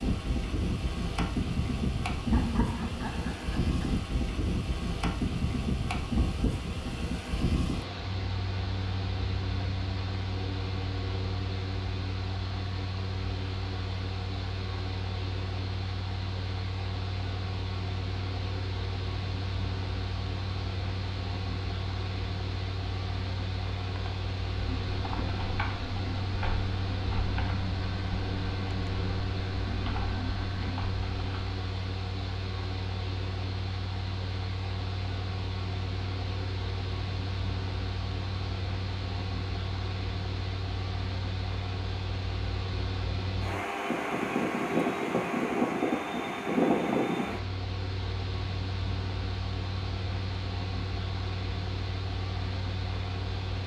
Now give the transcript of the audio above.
(no speech)